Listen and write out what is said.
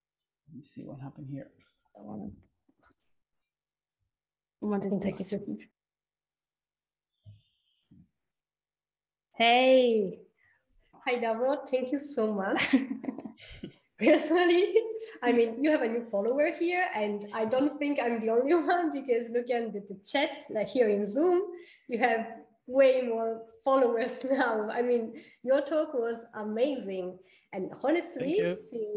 Let me see what happened here. I wanted to take a second. Hey. Hi, Davor. Thank you so much. Personally, I mean, you have a new follower here, and I don't think I'm the only one, because looking at the chat, like here in Zoom, you have way more followers now. I mean, your talk was amazing. And honestly,